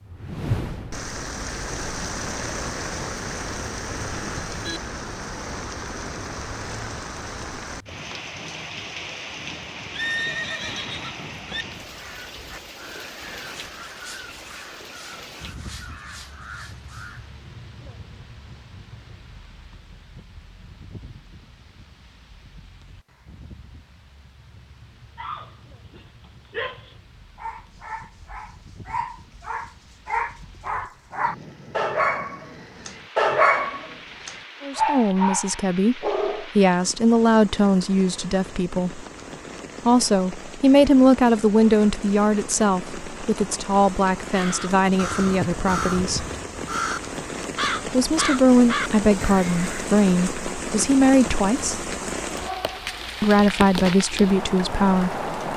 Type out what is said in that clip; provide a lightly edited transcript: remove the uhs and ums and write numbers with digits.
"Where's home, Mrs. Kebby?" he asked in the loud tones used to deaf people. Also, he made him look out of the window into the yard itself, with its tall black fence dividing it from the other properties. Was Mr. Berwin, I beg pardon, Vrain, was he married twice? Gratified by this tribute to his power,